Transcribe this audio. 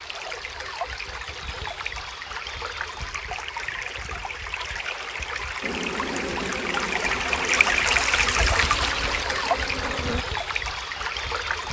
Mhm.